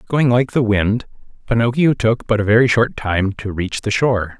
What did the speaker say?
Going like the wind, Pinocchio took but a very short time to reach the shore.